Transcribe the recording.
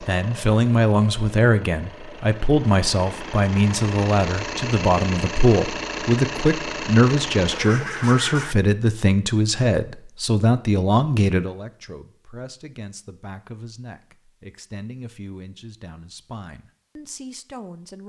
Then, filling my lungs with air again, I pulled myself, by means of the ladder, to the bottom of the pool. With a quick, nervous gesture, Mercer fitted the thing to his head, so that the elongated electrode pressed against the back of his neck, extending a few inches down his spine. See stones and